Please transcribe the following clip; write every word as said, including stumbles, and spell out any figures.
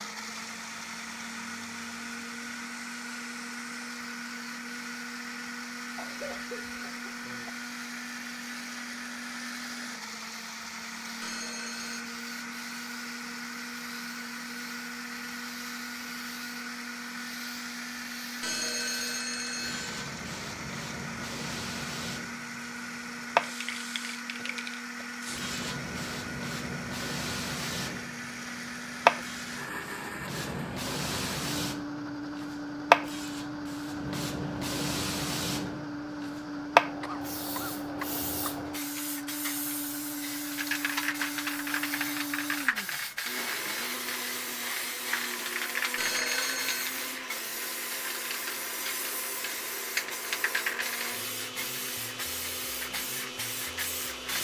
(no speech)